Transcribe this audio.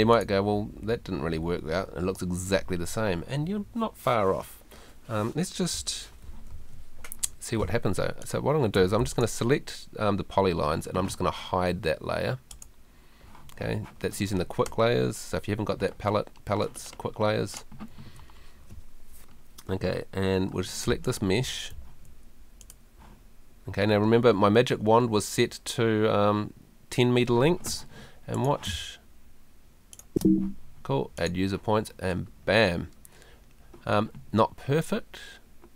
You might go, well, that didn't really work out. It looks exactly the same, and you're not far off. Let's just see what happens though. So what I'm going to do is I'm just going to select the polylines, and I'm just going to hide that layer. Okay, that's using the quick layers. So if you haven't got that palettes quick layers. Okay, and we'll select this mesh. Okay, now remember my magic wand was set to 10 meter lengths, and watch. Cool, add user points, and bam. Not perfect,